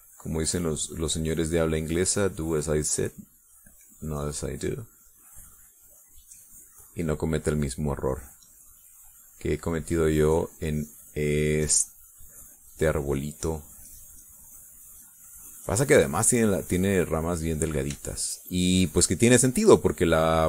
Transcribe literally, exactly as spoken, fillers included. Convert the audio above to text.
Como dicen los, los señores de habla inglesa, do as I said, not as I do. Y no cometa el mismo error que he cometido yo en este arbolito. Pasa que además tiene, la, tiene ramas bien delgaditas. Y pues que tiene sentido, porque la